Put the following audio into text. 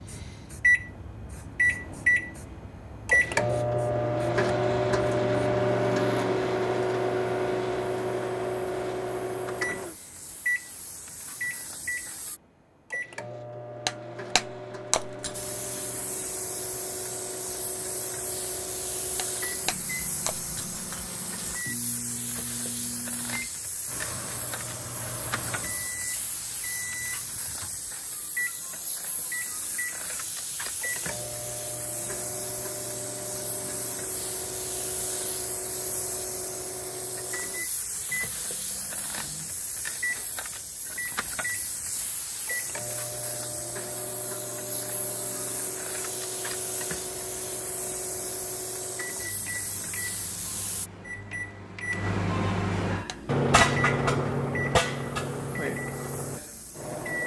Wait.